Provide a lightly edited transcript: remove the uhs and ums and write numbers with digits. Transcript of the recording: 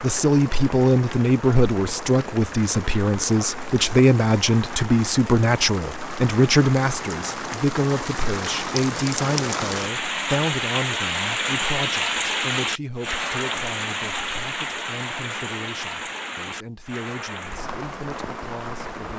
The silly people in the neighborhood were struck with these appearances, which they imagined to be supernatural, and Richard Masters, vicar of the parish, a designing fellow, founded on them a project from which he hoped to acquire both profit and consideration, and theologians infinite applause for his